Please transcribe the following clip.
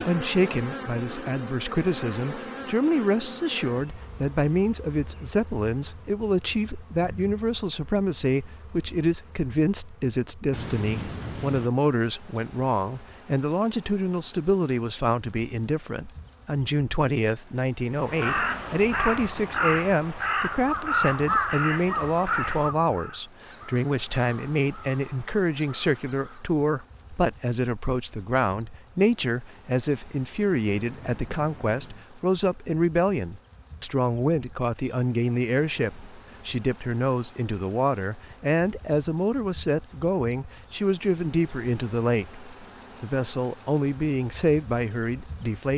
Unshaken by this adverse criticism, Germany rests assured that by means of its Zeppelins it will achieve that universal supremacy which it is convinced is its destiny. One of the motors went wrong, and the longitudinal stability was found to be indifferent. On June 20th, 1908, at 8:26 a.m., the craft ascended and remained aloft for 12 hours, during which time it made an encouraging circular tour. But as it approached the ground, nature, as if infuriated at the conquest, rose up in rebellion. A strong wind caught the ungainly airship. She dipped her nose into the water, and as the motor was set going, she was driven deeper into the lake, the vessel only being saved by hurried deflation.